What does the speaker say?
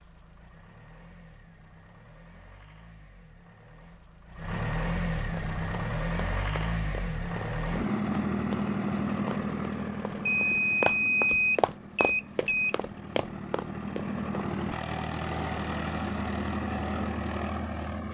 (no speech)